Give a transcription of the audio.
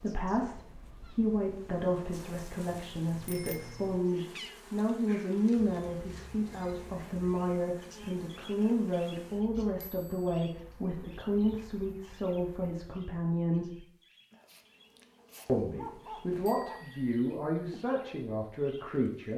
The past, he wiped that off his recollection as with a sponge. Now he was a new man with his feet out of the mire and a clean road all the rest of the way, with a clean, sweet soul for his companion. Tell me, with what view are you searching after a creature